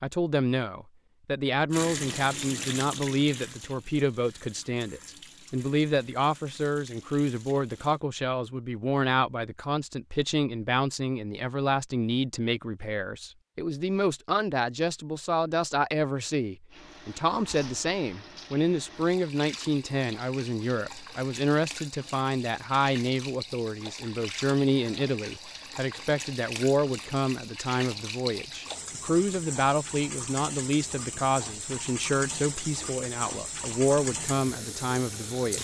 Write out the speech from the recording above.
I told them no, that the admirals and captains did not believe that the torpedo boats could stand it, and believed that the officers and crews aboard the cockleshells would be worn out by the constant pitching and bouncing and the everlasting need to make repairs. It was the most undigestible sawdust I ever see, and Tom said the same. When in the spring of 1910 I was in Europe, I was interested to find that high naval authorities in both Germany and Italy had expected that war would come at the time of the voyage. The cruise of the battle fleet was not the least of the causes which ensured so peaceful an outlook. A war would come at the time of the voyage.